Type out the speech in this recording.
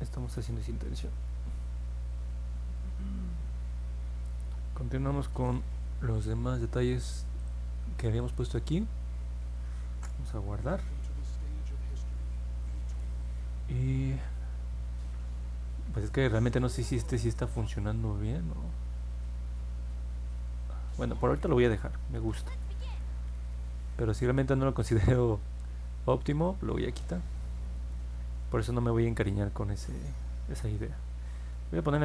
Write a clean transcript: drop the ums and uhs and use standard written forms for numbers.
Estamos haciendo sin intención. Continuamos con los demás detalles que habíamos puesto aquí. Vamos a guardar y pues es que realmente no sé si sí está funcionando bien o... Bueno, por ahorita lo voy a dejar, me gusta, pero si realmente no lo considero óptimo lo voy a quitar. Por eso no me voy a encariñar con esa idea. Voy a poner